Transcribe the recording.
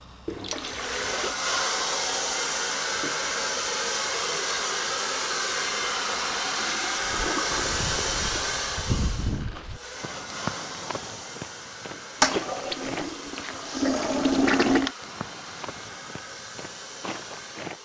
(no speech)